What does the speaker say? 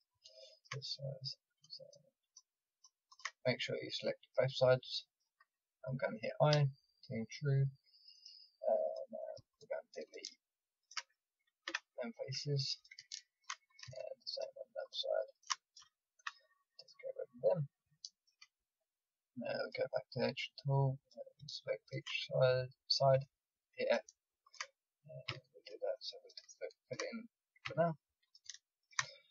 this size. So make sure you select both sides. I'm going to hit I to intrude. We're going to delete them faces. And the same on the other side. Just get rid of them. Now we go back to the edge tool, select each side here. And we'll do that, so we'll put it in for now.